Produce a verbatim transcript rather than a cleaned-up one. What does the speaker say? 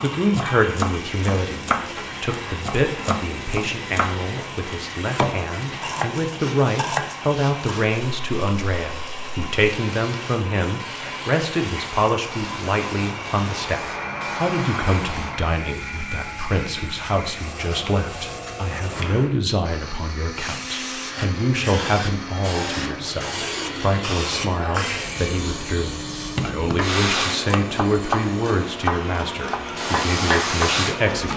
The groom heard him with humility, took the bit of the impatient animal with his left hand, and with the right held out the reins to Andrea, who, taking them from him, rested his polished boot lightly on the step. "How did you come to be dining with that prince whose house you just left? I have no design upon your account, and you shall have him all to yourself." Frightfully smiled, then he withdrew. "I only wish to say two or three words to your master, who gave me a commission to execute.